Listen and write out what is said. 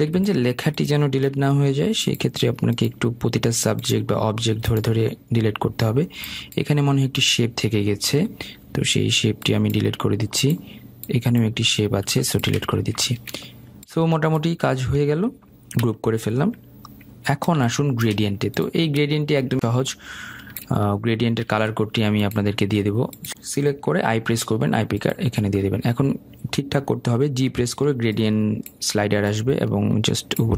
দেখবেন যে লেখাটি যেন ডিলিট না হয়ে যায়, সেই ক্ষেত্রে আপনাকে একটু প্রতিটা সাবজেক্ট বা অবজেক্ট ধরে ধরে ডিলিট করতে হবে। এখানে মনে হয় একটি শেপ থেকে গেছে, তো সেই শেপটি আমি ডিলিট করে দিচ্ছি। এখানেও একটি শেপ আছে, সো ডিলিট করে দিচ্ছি। সো মোটামুটি কাজ হয়ে গেল, গ্রুপ করে ফেললাম। এখন আসুন গ্রেডিয়েন্টে। তো এই গ্রেডিয়েন্টটি একদম সহজ। গ্রেডিয়েন্টের কালার কোডটি আমি আপনাদেরকে দিয়ে দেবো। সিলেক্ট করে আই প্রেস করবেন, আই পিকার এখানে দিয়ে দেবেন। এখন ঠিকঠাক করতে হবে, জি প্রেস করে গ্রেডিয়েন্ট স্লাইডার আসবে এবং জাস্ট উপর